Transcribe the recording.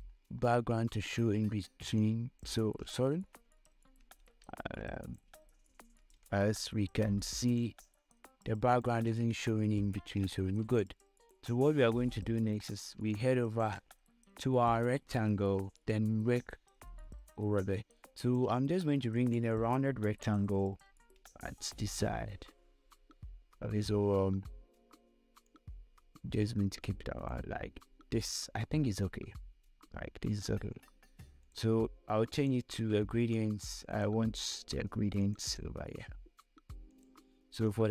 background to show in between. So sorry, as we can see, the background isn't showing in between, so we're good. So what we are going to do next is we head over to our rectangle, then work over there. So I'm just going to bring in a rounded rectangle at this side. Okay, so just going to keep it like this. I think it's okay. Like this is okay. So I'll change it to the gradients. I want the gradients over here. So for